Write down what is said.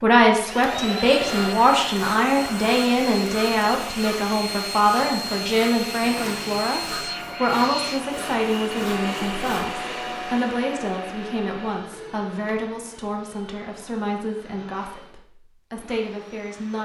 But I have swept and baked and washed and ironed day in and day out to make a home for Father and for Jim and Frank and Flora were almost as exciting as the rumors themselves, and the Blaisdells became at once a veritable storm center of surmises and gossip, a state of affairs not